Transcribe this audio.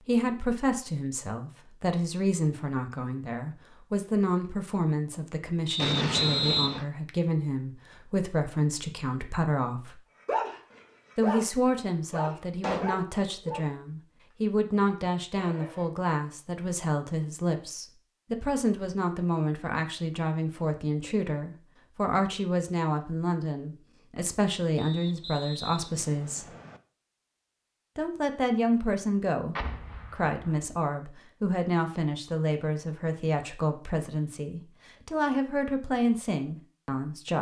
He had professed to himself that his reason for not going there was the non-performance of the commission which Lady Ongar had given him with reference to Count Pateroff. Though he swore to himself that he would not touch the dram, he would not dash down the full glass that was held to his lips. The present was not the moment for actually driving forth the intruder, for Archie was now up in London, especially under his brother's auspices. "Don't let that young person go," cried Miss Arbe, who had now finished the labours of her theatrical presidency, "till I have heard her play and sing.